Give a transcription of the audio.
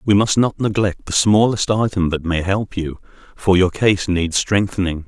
We must not neglect the smallest item that may help you, for your case needs strengthening.